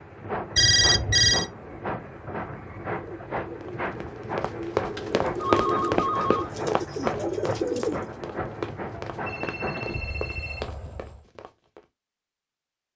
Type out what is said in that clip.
(no speech)